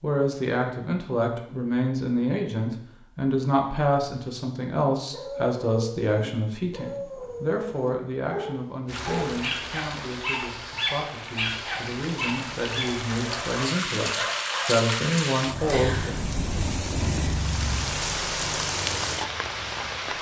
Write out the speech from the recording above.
whereas the act of intellect remains in the agent, and does not pass into something else, as does the action of heating. Therefore the action of understanding cannot be attributed to Socrates, for the reason that he is moved by his intellect. That if anyone holds